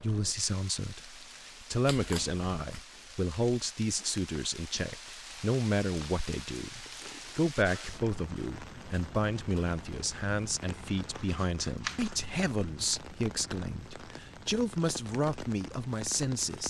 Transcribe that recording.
Ulysses answered, "Telemachus and I will hold these suitors in check, no matter what they do. Go back, both of you, and bind Melanthius hands and feet behind him." "Great heavens!" he exclaimed. "Jove must have robbed me of my senses.